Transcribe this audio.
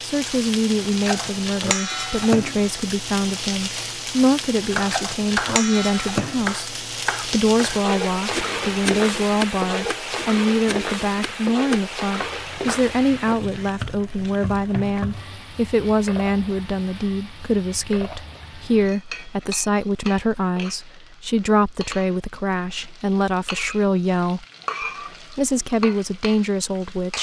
Search was immediately made for the murderer, but no trace could be found of him, nor could it be ascertained how he had entered the house. The doors were all locked, the windows were all barred, and neither at the back nor in the front was there any outlet left open whereby the man, if it was a man who had done the deed, could have escaped. Here, at the sight which met her eyes, she dropped the tray with a crash and let off a shrill yell. Mrs. Kebby was a dangerous old witch,